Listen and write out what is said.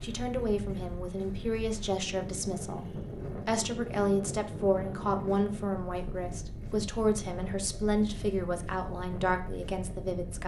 She turned away from him with an imperious gesture of dismissal. Esterbrook Elliott stepped forward and caught one firm white wrist, was towards him, and her splendid figure was outlined darkly against the vivid sky.